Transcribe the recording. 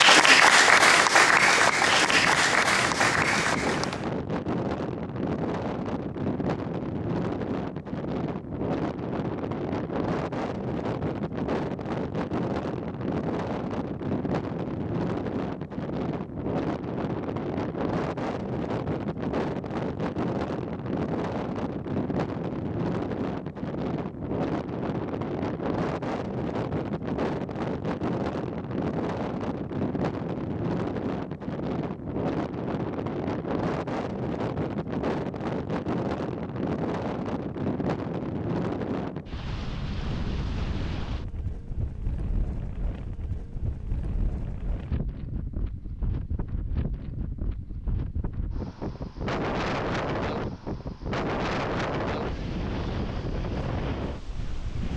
(no speech)